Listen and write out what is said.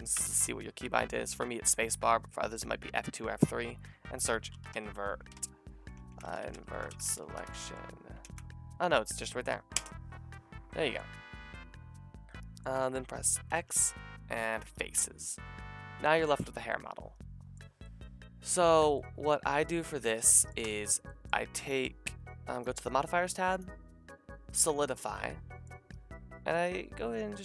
This is to see what your keybind is. For me, it's spacebar, but for others, it might be F2, F3, and search invert. Invert selection. Oh no, it's just right there. There you go. Then press X and faces. Now you're left with the hair model. So what I do for this is I take, go to the modifiers tab, solidify, and I go ahead and just